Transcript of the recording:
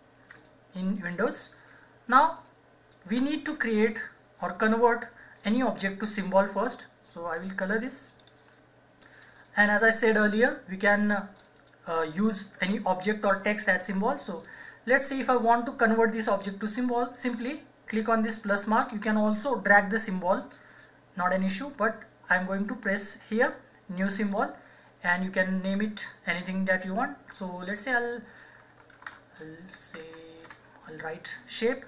in Windows. Now we need to create or convert any object to symbol first. So I will color this, and as I said earlier, we can use any object or text as symbol. So let's say if I want to convert this object to symbol, simply click on this plus mark. You can also drag the symbol, not an issue, but I'm going to press here new symbol, and you can name it anything that you want. So let's say I'll write shape,